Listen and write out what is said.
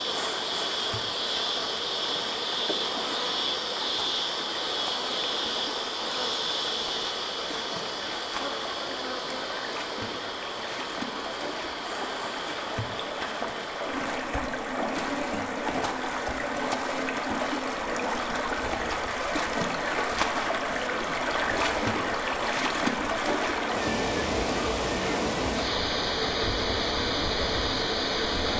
(no speech)